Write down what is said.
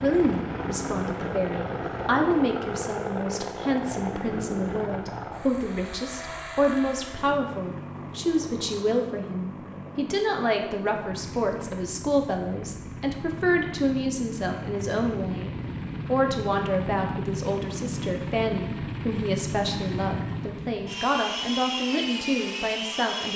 responded the Fairy, "I will make your son the most handsome Prince in the world, or the richest, or the most powerful, choose which you will for him." He did not like the rougher sports of his schoolfellows, and preferred to amuse himself in his own way, or to wander about with his older sister, Fanny, whom he especially loved, their plays got up and often written too by himself and his mother.